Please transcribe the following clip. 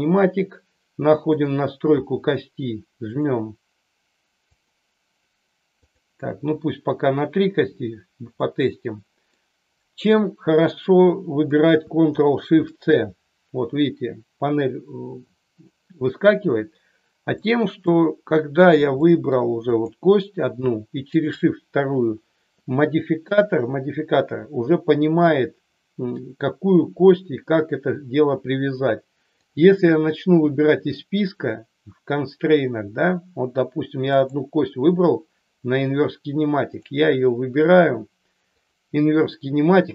Кинематик. Находим настройку кости, жмем. Так, ну пусть пока на 3 кости потестим. Чем хорошо выбирать Ctrl-Shift-C? Вот видите, панель выскакивает. А тем, что когда я выбрал уже вот кость одну и через Shift вторую, модификатор уже понимает, какую кость и как это дело привязать. Если я начну выбирать из списка в констрейнах, да, вот допустим я одну кость выбрал на Inverse Kinematic, я ее выбираю, Inverse Kinematic